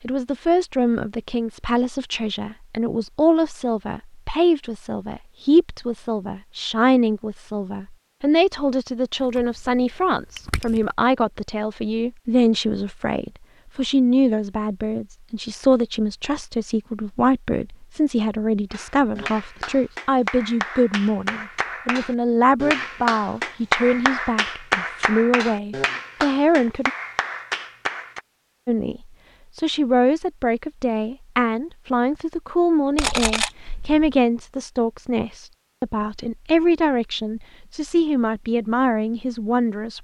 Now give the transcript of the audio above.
It was the first room of the king's palace of treasure, and it was all of silver, paved with silver, heaped with silver, shining with silver. And they told it to the children of sunny France, from whom I got the tale for you. Then she was afraid, for she knew those bad birds, and she saw that she must trust her secret with Whitebird, since he had already discovered half the truth. I bid you good morning. And with an elaborate bow, he turned his back and flew away. The heron could only. So she rose at break of day, and, flying through the cool morning air, came again to the stork's nest, about in every direction to see who might be admiring his wondrous